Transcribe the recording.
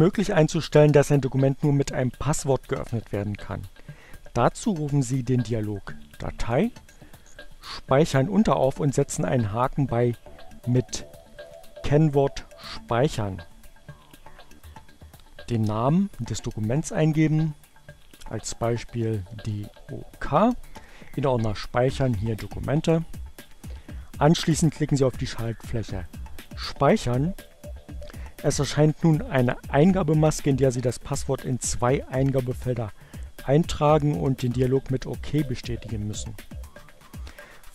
möglich einzustellen, dass ein Dokument nur mit einem Passwort geöffnet werden kann. Dazu rufen Sie den Dialog Datei, speichern unter auf und setzen einen Haken bei mit Kennwort speichern. Den Namen des Dokuments eingeben, als Beispiel DOK, in Ordner Speichern, hier Dokumente. Anschließend klicken Sie auf die Schaltfläche Speichern. Es erscheint nun eine Eingabemaske, in der Sie das Passwort in 2 Eingabefelder eintragen und den Dialog mit OK bestätigen müssen.